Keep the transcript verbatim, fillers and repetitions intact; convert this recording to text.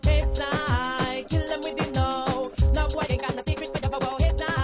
(no speech)